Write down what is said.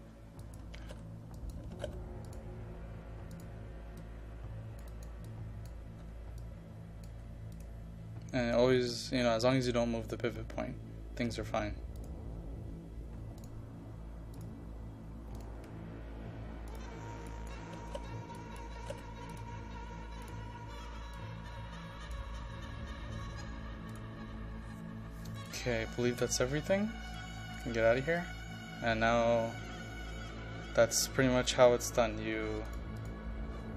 And always, you know, as long as you don't move the pivot point, things are fine. Okay, I believe that's everything. You can get out of here. And now that's pretty much how it's done. You